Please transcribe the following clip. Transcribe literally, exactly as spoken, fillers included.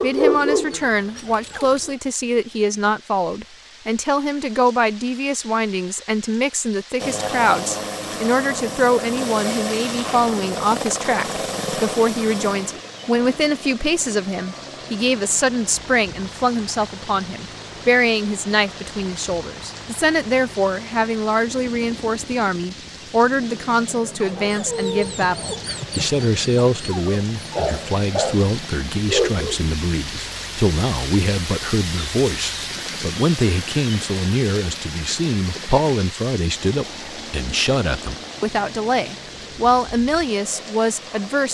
Bid him on his return watch closely to see that he is not followed, and tell him to go by devious windings and to mix in the thickest crowds, in order to throw anyone who may be following off his track before he rejoins. When within a few paces of him, he gave a sudden spring and flung himself upon him, burying his knife between his shoulders. The Senate, therefore, having largely reinforced the army, ordered the consuls to advance and give battle. They set our sails to the wind, and their flags threw out their gay stripes in the breeze. Till now we had but heard their voice, but when they came so near as to be seen, Paul and Friday stood up and shot at them without delay, while Emilius was adverse